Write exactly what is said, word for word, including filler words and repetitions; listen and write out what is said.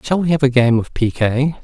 Shall we have a game of P K?